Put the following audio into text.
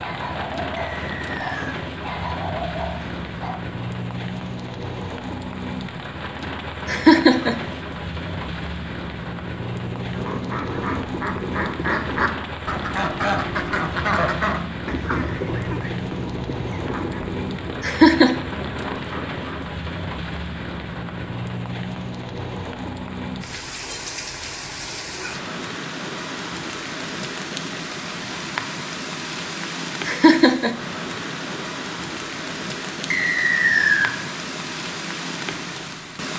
(no speech)